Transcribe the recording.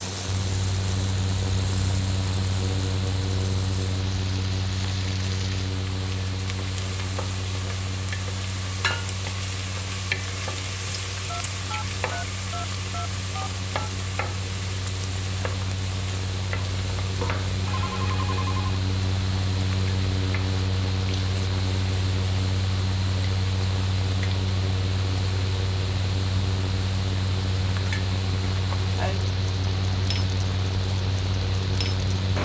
Bye.